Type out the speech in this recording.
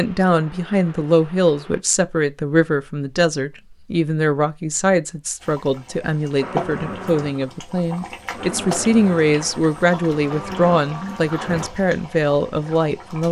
down behind the low hills which separate the river from the desert. Even their rocky sides had struggled to emulate the verdant clothing of the plain. Its receding rays were gradually withdrawn, like a transparent veil of light from the